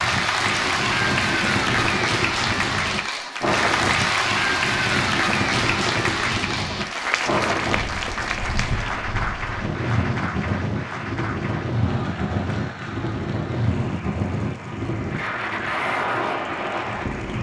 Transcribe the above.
(no speech)